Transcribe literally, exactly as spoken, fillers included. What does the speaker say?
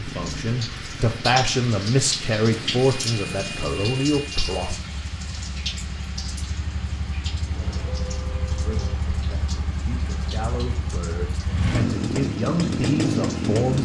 function to fashion the miscarried fortunes of that colonial plot. Gallows birds, and to give young thieves a form